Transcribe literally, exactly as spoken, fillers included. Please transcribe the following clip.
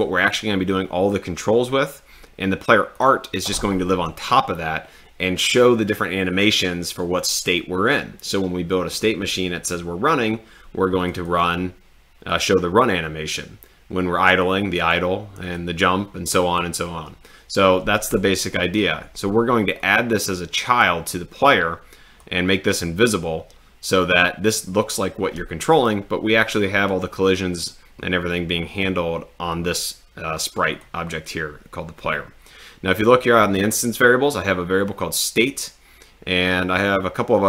what we're actually going to be doing all the controls with, and the player art is just going to live on top of that and show the different animations for what state we're in. So when we build a state machine that says we're running, we're going to run, uh, show the run animation. When we're idling, the idle, and the jump, and so on and so on. So that's the basic idea. So we're going to add this as a child to the player and make this invisible so that this looks like what you're controlling, but we actually have all the collisions and everything being handled on this uh, sprite object here called the player. Now, if you look here on the instance variables, I have a variable called state, and I have a couple of